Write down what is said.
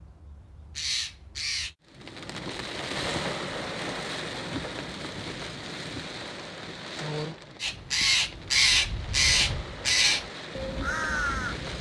(no speech)